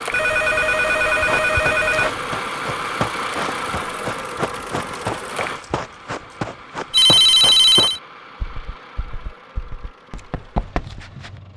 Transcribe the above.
(no speech)